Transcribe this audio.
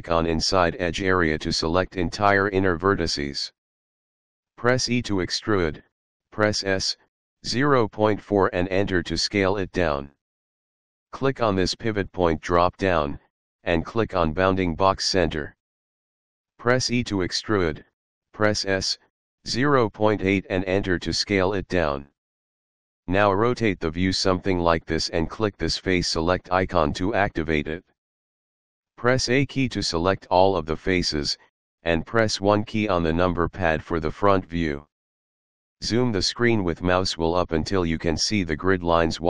icon inside edge area to select entire inner vertices. Press E to extrude, press S, 0.4 and enter to scale it down. Click on this pivot point drop down, and click on bounding box center. Press E to extrude, press S, 0.8 and enter to scale it down. Now rotate the view something like this and click this face select icon to activate it. Press A key to select all of the faces, and press 1 key on the number pad for the front view. Zoom the screen with mouse wheel up until you can see the grid lines